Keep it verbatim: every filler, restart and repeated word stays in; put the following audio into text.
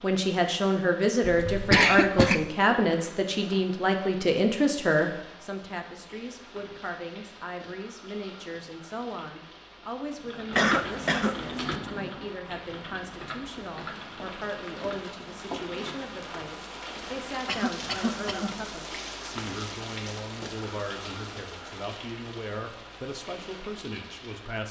When she had shown her visitor different articles in cabinets that she deemed likely to interest her, some tapestries, wood carvings, ivories, miniatures, and so on, always with a mental listlessness which might either have been constitutional or partly owing to the situation of the place, they sat down to an early cup of tea. See her going along the boulevards in her carriage without being aware that a special personage was passing.